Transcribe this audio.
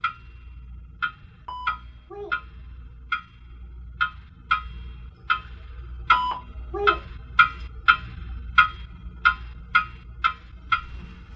(no speech)